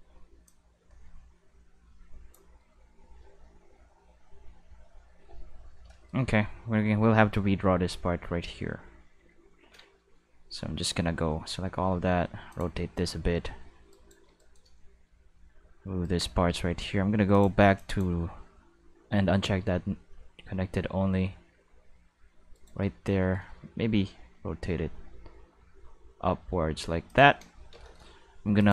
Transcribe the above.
Okay, we'll have to redraw this part right here. So I'm just gonna go select all of that, rotate this a bit, move this parts right here. I'm gonna go back to and uncheck that connected only right there. Maybe rotate it upwards like that. I'm gonna